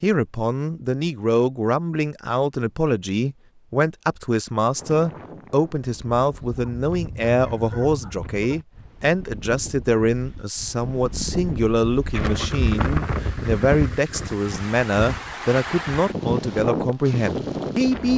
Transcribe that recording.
Hereupon the negro, grumbling out an apology, went up to his master, opened his mouth with the knowing air of a horse jockey, and adjusted therein a somewhat singular-looking machine in a very dexterous manner that I could not altogether comprehend.